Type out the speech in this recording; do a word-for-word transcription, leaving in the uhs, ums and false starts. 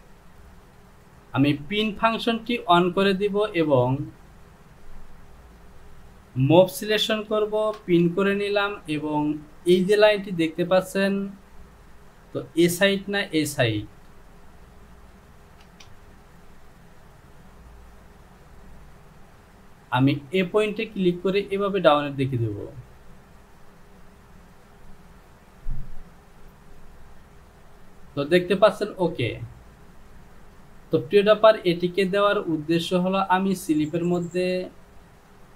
আমি পিন ফাংশনটি অন করে দিব এবং মুভ সিলেকশন করব, পিন করে নিলাম এবং এই যে লাইনটি দেখতে পাচ্ছেন, তো এ সাইড না এ সাইড, আমি এ পয়েন্টে ক্লিক করে এভাবে ডাউনের দিকে দেব। তো দেখতে পাচ্ছেন ওকে। তো প্রিয় ডাপার, এটিকে দেওয়ার উদ্দেশ্য হলো আমি স্লিপের মধ্যে